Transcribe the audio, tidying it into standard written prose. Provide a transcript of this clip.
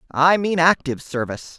I mean active service.